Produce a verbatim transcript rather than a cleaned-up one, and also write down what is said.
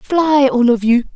Fly, all of you.